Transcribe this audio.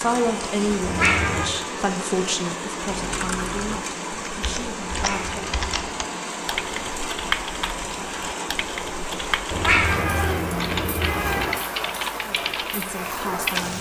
If I loved anyone, which, unfortunately, of present time I do not, and she had bad taste. It's a pastime.